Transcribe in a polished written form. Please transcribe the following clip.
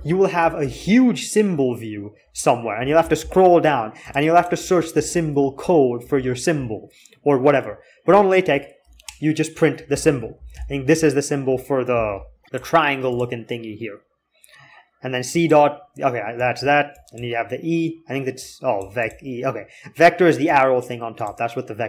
you will have a huge symbol view somewhere, and you'll have to scroll down, and you'll have to search the symbol code for your symbol, or whatever. But on LaTeX, you just print the symbol. I think this is the symbol for the triangle looking thingy here. And then C dot, okay, that's that. And you have the E, I think that's, oh, vec E, okay. Vector is the arrow thing on top. That's what the vector